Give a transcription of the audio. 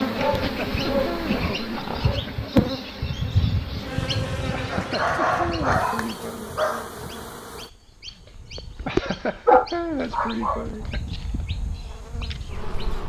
That's pretty funny.